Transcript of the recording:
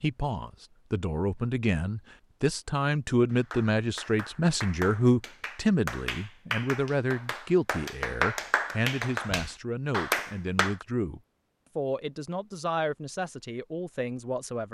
He paused. The door opened again, this time to admit the magistrate's messenger, who timidly and with a rather guilty air handed his master a note and then withdrew. For it does not desire of necessity all things whatsoever